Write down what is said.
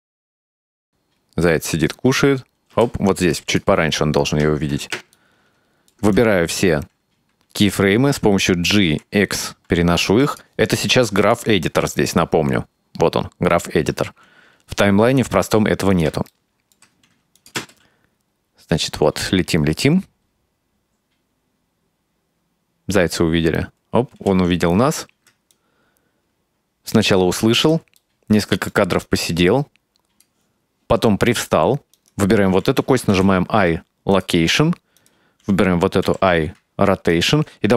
Заяц сидит, кушает. Оп, вот здесь, чуть пораньше он должен ее увидеть. Выбираю все кейфреймы, с помощью G, X переношу их. Это сейчас Graph Editor здесь, напомню. Вот он, Graph Editor. В таймлайне в простом этого нету. Значит, вот, летим. Зайца увидели. Оп, он увидел нас. Сначала услышал, несколько кадров посидел, потом привстал. Выбираем вот эту кость, нажимаем Eye Location, выбираем вот эту Eye Rotation. И